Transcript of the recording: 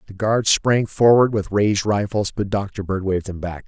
The guards sprang forward with raised rifles, but Dr. Bird waved them back.